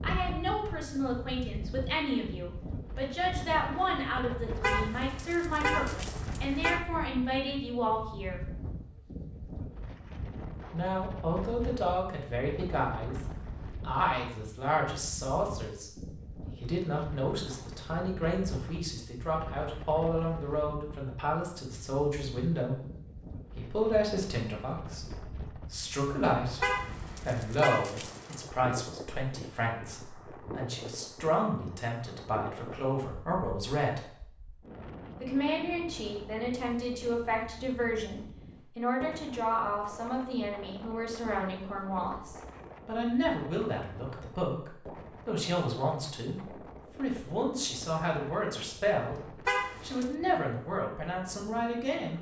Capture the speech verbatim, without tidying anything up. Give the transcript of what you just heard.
I had no personal acquaintance with any of you, but judged that one out of the three might serve my purpose, and therefore invited you all here." Now, although the dog had very big eyes, eyes as large as saucers, he did not notice the tiny grains of wheat as they dropped out all along the road from the palace to the soldier's window. He pulled out his tinder box, struck a light, and lo! its price was twenty francs, and she was strongly tempted to buy it for Clover or Rose Red. The commander in chief then attempted to effect a diversion, in order to draw off some of the enemy who were surrounding Cornwallis. "But I never will let her look at the book, though she always wants to, for if once she saw how the words are spelled, she would never in the world pronounce them right again.